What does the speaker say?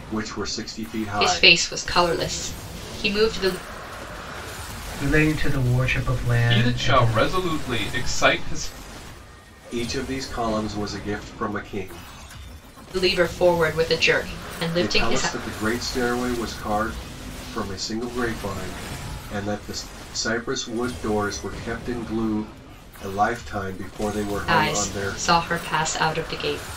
which were 60 feet high. His face was colorless. He moved to the... Relating to the worship of land... He that shall resolutely excite his... Each of these columns was a gift from a king. The lever forward with a jerk, and lifting his... They tell us that the great stairway was carved from a single grapevine, and that the cypress wood doors were kept in glue a lifetime before they were hung on their... saw her pass out of the gate.